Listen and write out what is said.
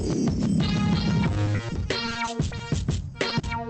(no speech)